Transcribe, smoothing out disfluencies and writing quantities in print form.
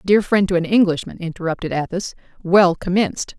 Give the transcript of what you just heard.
"Dear friend to an Englishman," interrupted Athos, "well commenced.